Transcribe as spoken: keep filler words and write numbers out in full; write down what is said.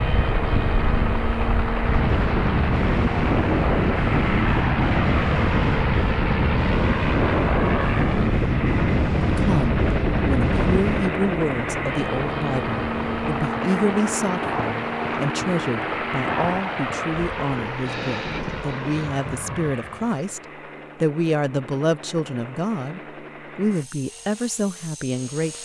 Words of the old Bible would be eagerly sought for and treasured by all who truly honor his book, that we have the Spirit of Christ, that we are the beloved children of God, we would be ever so happy and grateful